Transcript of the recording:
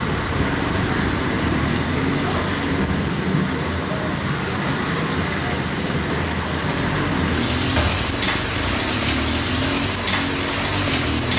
(no speech)